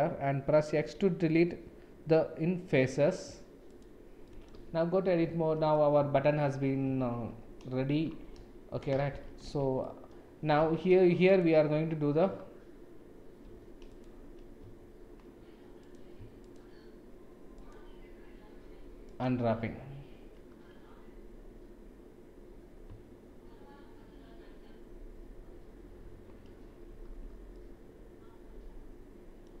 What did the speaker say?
and press X to delete the in faces. Now go to edit mode. Now our button has been ready. Okay, right. So now here we are going to do the unwrapping.